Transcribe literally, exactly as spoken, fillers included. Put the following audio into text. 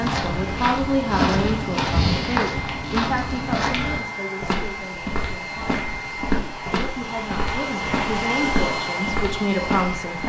Ansel would probably have a retort on his face. In fact, he felt convinced they would see as uninteresting a problem. If he had not given it, his own fortunes, which made a promising